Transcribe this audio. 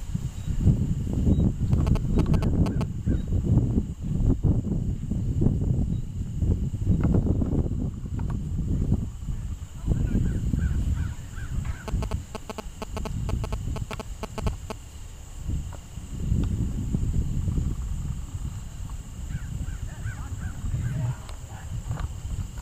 (no speech)